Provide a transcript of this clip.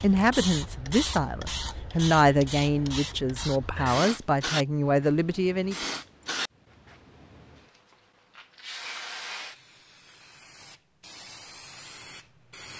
Inhabitants of this island can neither gain riches nor powers by taking away the liberty of any...